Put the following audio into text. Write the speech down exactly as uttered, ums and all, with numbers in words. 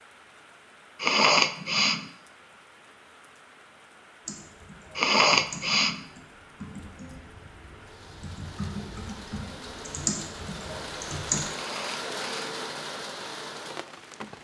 (no speech)